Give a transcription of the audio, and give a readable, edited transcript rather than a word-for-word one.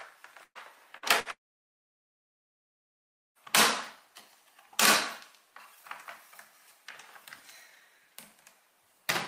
(no speech)